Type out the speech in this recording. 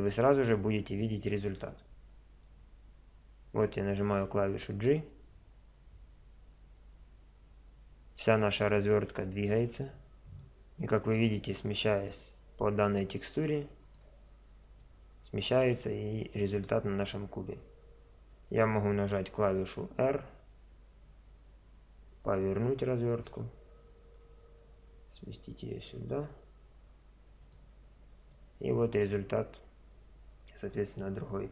вы сразу же будете видеть результат. Вот я нажимаю клавишу G. Вся наша развертка двигается. И как вы видите, смещаясь по данной текстуре, смещается и результат на нашем кубе. Я могу нажать клавишу R, повернуть развертку, сместить ее сюда. И вот результат, соответственно, другой.